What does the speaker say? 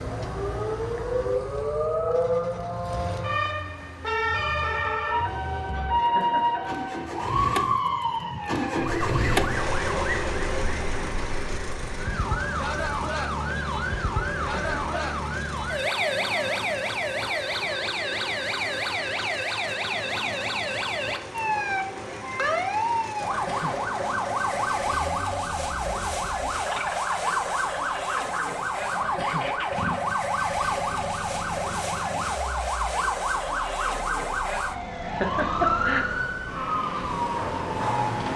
(no speech)